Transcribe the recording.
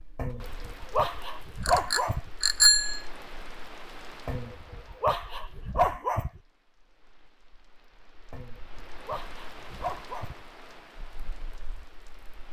(no speech)